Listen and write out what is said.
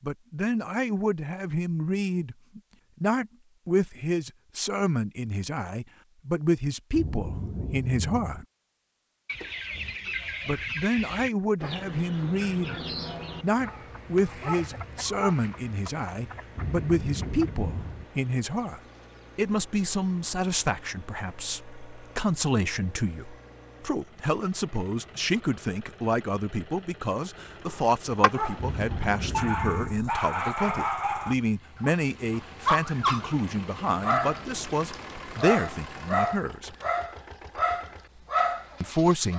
but then I would have him read, not with his sermon in his eye, but with his people in his heart. But then I would have him read, not with his sermon in his eye, but with his people in his heart. It must be some satisfaction, perhaps, consolation to you. True, Helen supposed she could think like other people because the thoughts of other people had passed through her in tolerable plenty, leaving many a phantom conclusion behind, but this was their thinking, not hers. Forcing